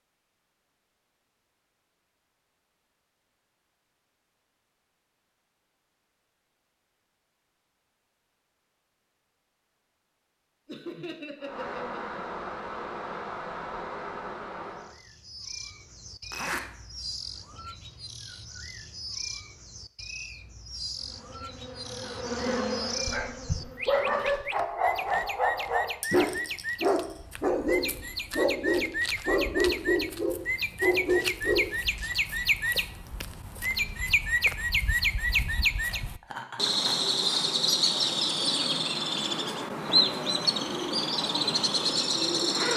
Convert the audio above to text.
(no speech)